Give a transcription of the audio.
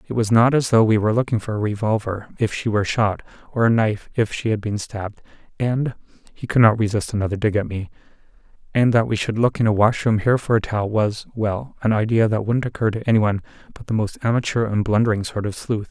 It was not as though we were looking for a revolver if she were shot, or a knife if she had been stabbed, and he could not resist another dig at me. And that we should look in a washroom here for a towel was, well, an idea that wouldn't occur to anyone but the most amateur and blundering sort of sleuth.